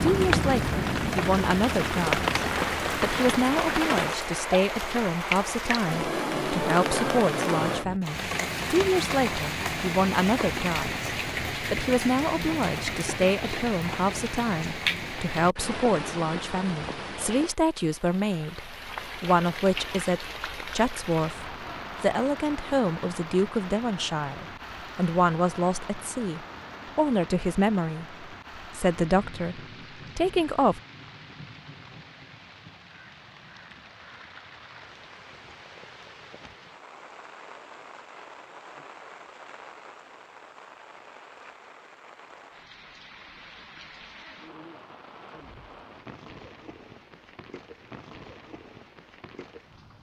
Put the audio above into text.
2 years later, he won another prize, but he was now obliged to stay at home half the time to help support the large family. 2 years later, he won another prize, but he was now obliged to stay at home half the time to help support the large family. 3 statues were made, one of which is at Chatsworth, the elegant home of the Duke of Devonshire, and one was lost at sea. "Honour to his memory," said the doctor, taking off